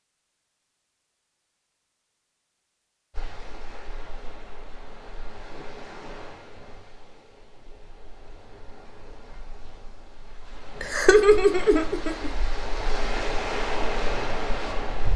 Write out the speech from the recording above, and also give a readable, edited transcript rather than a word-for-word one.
(no speech)